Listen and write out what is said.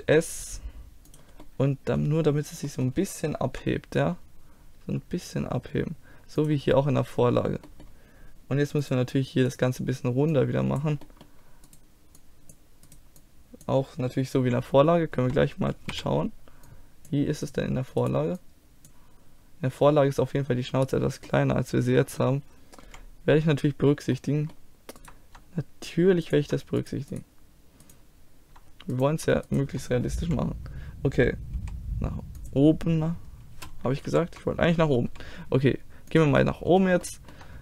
S und dann nur damit es sich so ein bisschen abhebt, ja. So ein bisschen abheben. So wie hier auch in der Vorlage. Und jetzt müssen wir natürlich hier das Ganze ein bisschen runder wieder machen. Auch natürlich so wie in der Vorlage. Können wir gleich mal schauen. Wie ist es denn in der Vorlage? In der Vorlage ist auf jeden Fall die Schnauze etwas kleiner, als wir sie jetzt haben. Werde ich natürlich berücksichtigen. Natürlich werde ich das berücksichtigen. Wir wollen es ja möglichst realistisch machen. Okay. Nach oben. Habe ich gesagt? Ich wollte eigentlich nach oben. Okay. Gehen wir mal nach oben jetzt.